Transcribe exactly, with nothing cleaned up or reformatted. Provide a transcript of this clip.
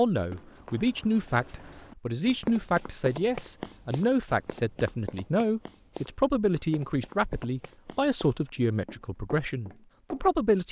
or no with each new fact, but as each new fact said yes and no fact said definitely no, its probability increased rapidly by a sort of geometrical progression. The probability